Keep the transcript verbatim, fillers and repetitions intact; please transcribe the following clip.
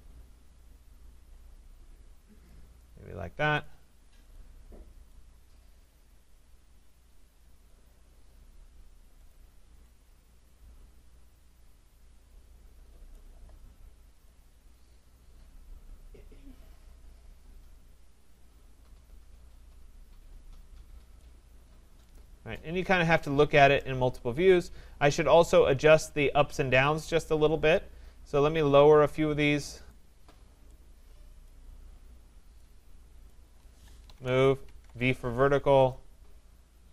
Maybe like that. Right, and you kind of have to look at it in multiple views. I should also adjust the ups and downs just a little bit. So let me lower a few of these. Move, V for vertical,